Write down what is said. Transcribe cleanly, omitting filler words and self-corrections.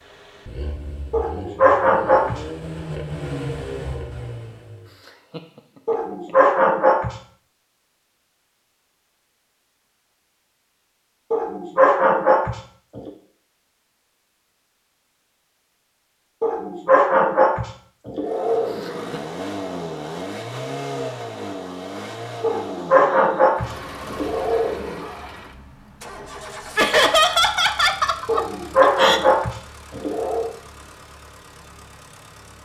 (no speech)